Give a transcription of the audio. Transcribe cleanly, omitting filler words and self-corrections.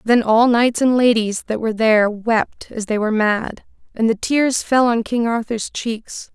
Then all knights and ladies that were there wept as they were mad, and the tears fell on King Arthur's cheeks.